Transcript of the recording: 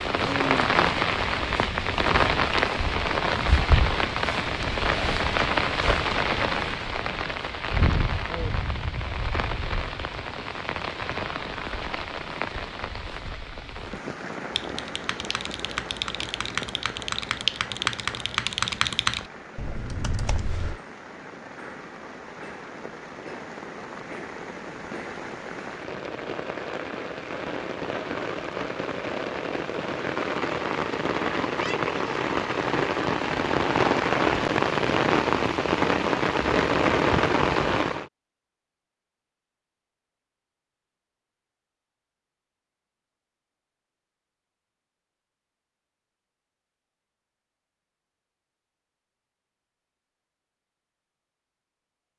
(no speech)